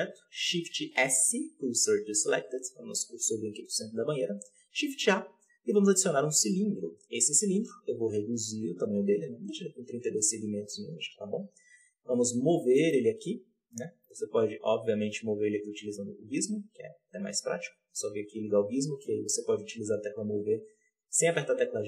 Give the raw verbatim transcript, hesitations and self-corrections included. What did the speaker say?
Shift S, Cursor Selected, é o nosso cursor bem aqui no centro da banheira. Shift A, e vamos adicionar um cilindro. Esse cilindro, eu vou reduzir o tamanho dele, né? Deixa ele com trinta e dois segmentos mesmo, tá bom? Vamos mover ele aqui, né? Você pode, obviamente, mover ele aqui utilizando o gizmo, que é até mais prático. Só vir aqui e ligar o gizmo, que aí você pode utilizar até para mover sem apertar a tecla